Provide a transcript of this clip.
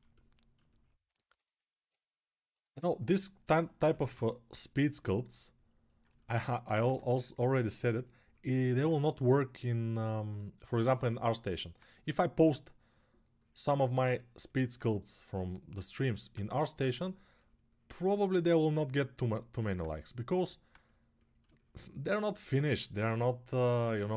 You know, this type of speed sculpts, I also already said it, they will not work in, for example, in ArtStation. If I post some of my speed sculpts from the streams in ArtStation, probably they will not get too many likes, because they're not finished, they are not, you know,